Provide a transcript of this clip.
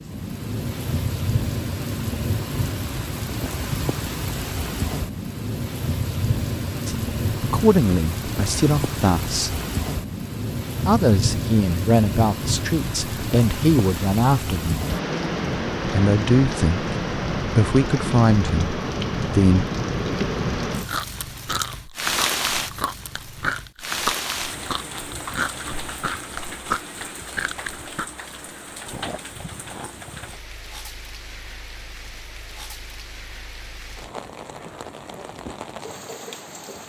Accordingly, I stood off thus. Others again ran about the streets, and he would run after them. And I do think, if we could find him, then...